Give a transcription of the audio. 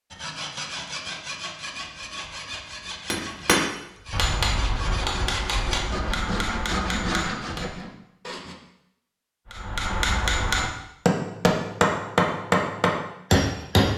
(no speech)